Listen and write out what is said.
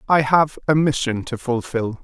I have a mission to fulfill.